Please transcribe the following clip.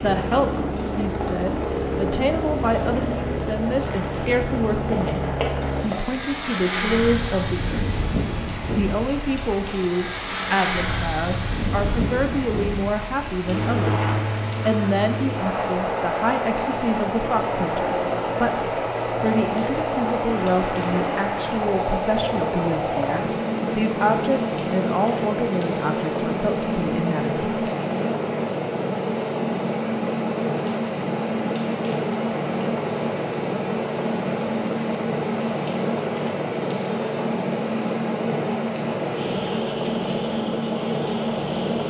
"The help," he said, "attainable by other means than this is scarcely worth the name." He pointed to the tillers of the earth. "The only people who, as a class, are proverbially more happy than others." And then he instanced the high ecstasies of the fox hunter. But for the inconceivable wealth in the actual possession of the young heir, these objects and all ordinary objects were felt to be inadequate.